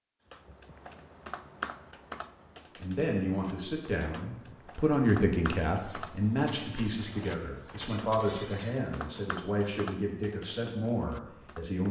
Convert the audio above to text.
And then you want to sit down, put on your thinking cap, and match the pieces together. This my father took a hand and said his wife shouldn't give Dick a cent more, as he only